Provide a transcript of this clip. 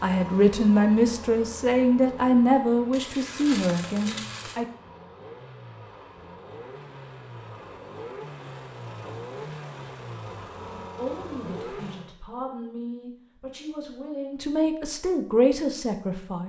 I had written my mistress saying that I never wished to see her again. Only did Brigitte pardon me, but she was willing to make a still greater sacrifice.